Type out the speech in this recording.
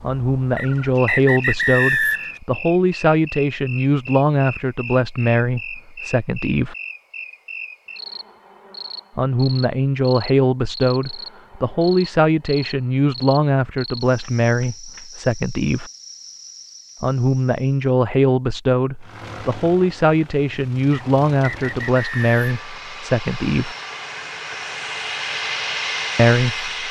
on whom the angel hail bestowed, the holy salutation used long after to blessed Mary, second Eve. On whom the angel hail bestowed, the holy salutation used long after to blessed Mary, second Eve. On whom the angel hail bestowed, the holy salutation used long after to blessed Mary, second Eve. Mary,